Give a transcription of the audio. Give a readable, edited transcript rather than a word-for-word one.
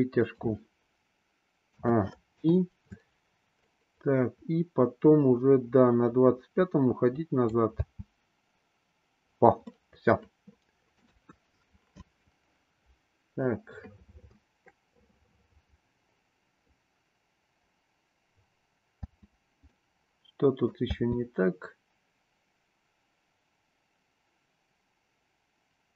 вытяжку и так, и потом уже, да, на 25-м уходить назад. О, все. Так. Что тут еще не так?